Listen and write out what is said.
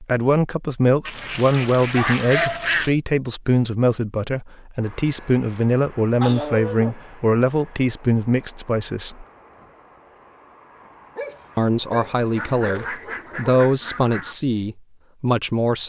Add 1 cup of milk, 1 well-beaten egg, 3 tablespoons of melted butter, and a teaspoon of vanilla or lemon flavoring, or a level teaspoon of mixed spices. Yarns are highly colored, those spun at sea much more so.